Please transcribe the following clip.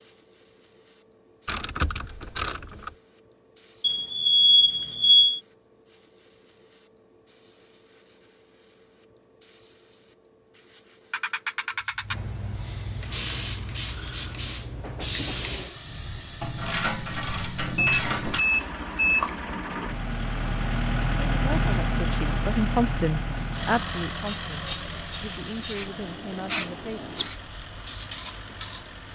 Fucking confidence, absolute confidence, with the inquiry within came out in your favor.